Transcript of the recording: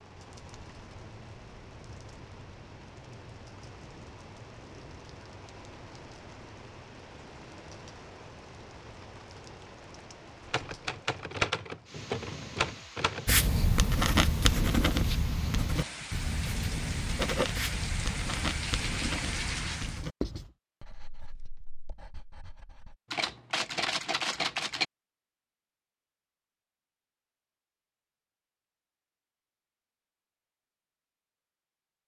(no speech)